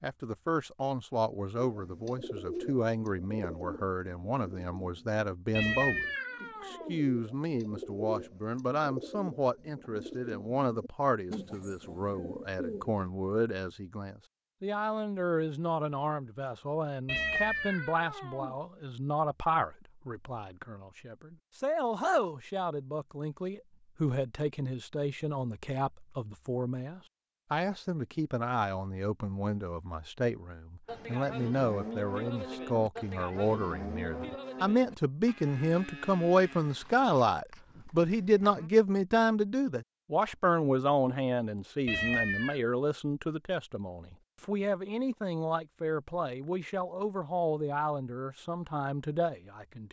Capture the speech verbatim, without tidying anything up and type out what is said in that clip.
After the first onslaught was over, the voices of two angry men were heard, and one of them was that of Ben Bowman. "Excuse me, Mister Washburn, but I am somewhat interested in one of the parties to this row," added Cornwood, as he glanced. "The Islander is not an armed vessel, and Captain Blastblow is not a pirate," replied Colonel Shepard. "Sail ho!" shouted Buck Linkley, who had taken his station on the cap of the foremast. I asked them to keep an eye on the open window of my stateroom, and let me know if there were any skulking or loitering near them. I meant to beacon him to come away from the skylight, but he did not give me time to do that. Washburn was on hand in season, and the mayor listened to the testimony. "If we have anything like fair play, we shall overhaul the Islander sometime to-day," I continued.